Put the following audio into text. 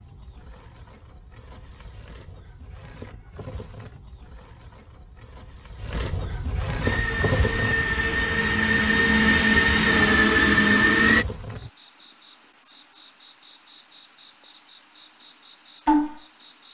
(no speech)